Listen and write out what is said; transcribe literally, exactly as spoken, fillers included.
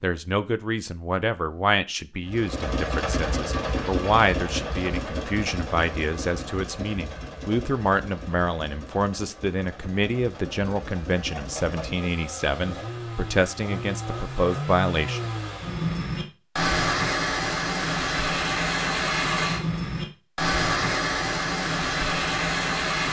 There is no good reason whatever why it should be used in different senses, or why there should be any confusion of ideas as to its meaning. Luther Martin of Maryland informs us that in a committee of the General Convention of seventeen eighty-seven, protesting against the proposed violation,